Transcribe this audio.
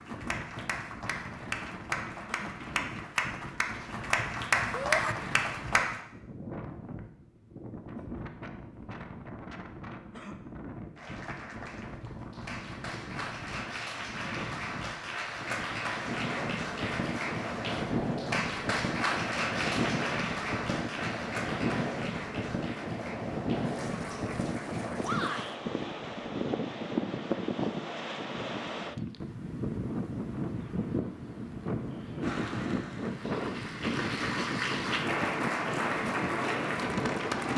(no speech)